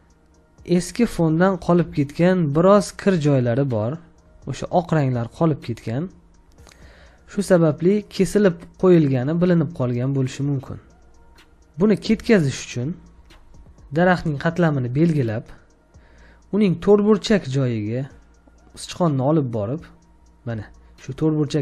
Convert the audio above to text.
Eski fondan qolib ketgan biroz kir joylari bor. O'sha oq ranglar qolib ketgan. Shu sababli kesilib qo'yilgani bilinib qolgan bo'lishi mumkin. Buni ketkazish uchun daraxtning qatlamini belgilab, uning to'rtburchak joyiga sichqonni olib borib, mana shu to'rtburchak